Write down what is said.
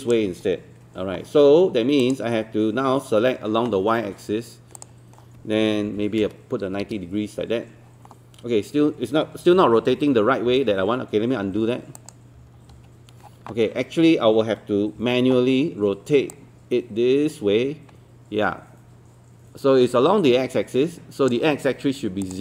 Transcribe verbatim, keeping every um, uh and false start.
way instead. Alright, so that means I have to now select along the y-axis. Then maybe I put a ninety degrees like that. Okay, still it's not still not rotating the right way that I want. Okay, let me undo that. Okay, actually I will have to manually rotate it this way. Yeah. So it's along the x-axis. So the x actually should be zero.